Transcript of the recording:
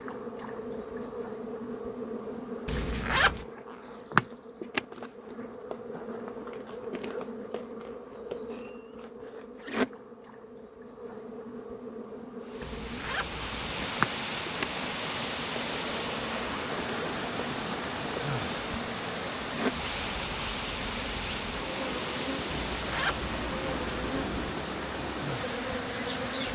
(no speech)